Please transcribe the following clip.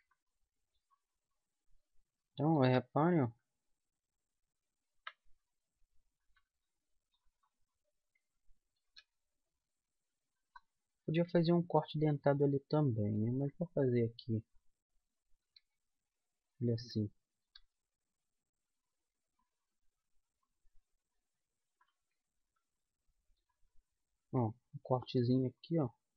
Então vai reparem, podia fazer um corte dentado ali também, né? Mas vou fazer aqui. Olha assim. Ó, um cortezinho aqui, ó.